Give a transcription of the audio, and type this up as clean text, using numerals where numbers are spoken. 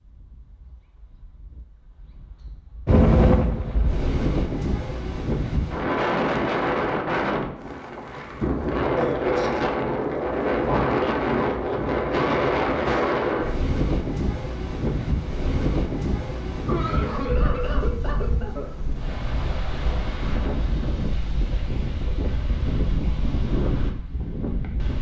(no speech)